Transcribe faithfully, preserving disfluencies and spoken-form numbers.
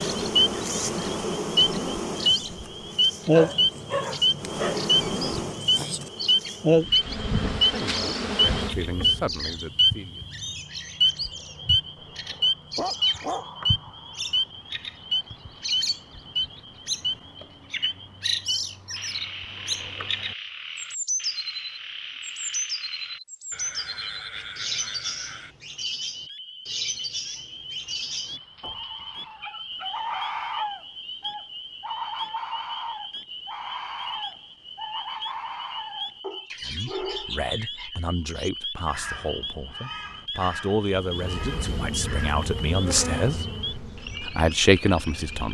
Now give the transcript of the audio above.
Hug. Hug. Feeling suddenly that the... Red and undraped past the hall porter, past all the other residents who might spring out at me on the stairs. I had shaken off Missus Thompson.